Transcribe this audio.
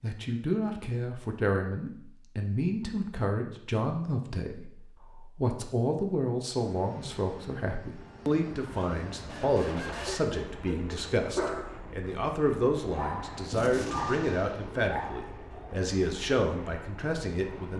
that you do not care for dairymen and mean to encourage John Loveday. What's all the world so long as folks are happy? Defines the quality of the subject being discussed, and the author of those lines desired to bring it out emphatically, as he has shown by contrasting it with